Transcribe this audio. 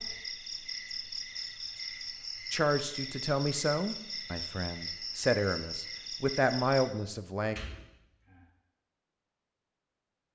Charged you to tell me so? My friend, said Aramis, with that mildness of language